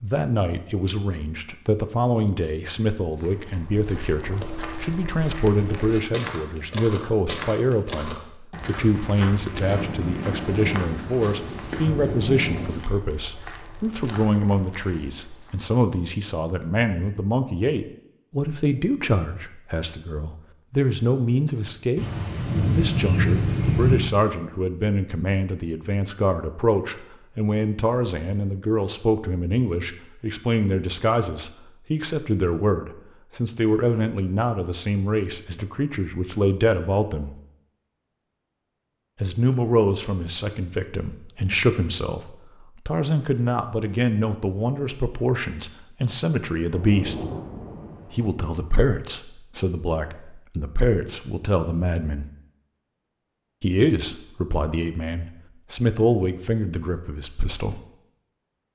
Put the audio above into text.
That night, it was arranged that the following day Smith Oldwick and Beate Kircher should be transported to British headquarters near the coast by aeroplane, the 2 planes attached to the expeditionary force being requisitioned for the purpose. Roots were growing among the trees, and some of these he saw that Manu, the monkey, ate. "What if they do charge?" asked the girl. "There is no means of escape?" At this juncture, the British sergeant who had been in command of the advance guard approached, and when Tarzan and the girl spoke to him in English, explaining their disguises, he accepted their word, since they were evidently not of the same race as the creatures which lay dead about them. As Numa rose from his second victim and shook himself, Tarzan could not but again note the wondrous proportions and symmetry of the beast. "He will tell the parrots," said the black, "and the parrots will tell the madmen." "He is," replied the ape-man. Smith Oldwick fingered the grip of his pistol.